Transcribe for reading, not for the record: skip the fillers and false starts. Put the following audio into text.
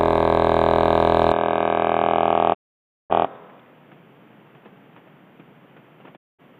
(no speech)